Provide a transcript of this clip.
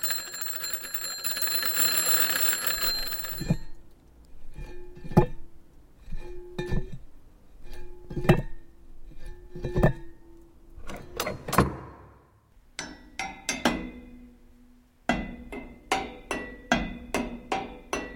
(no speech)